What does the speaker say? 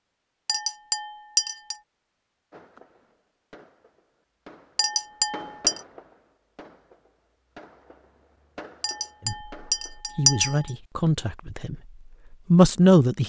He was ready. Contact with him. Must know that the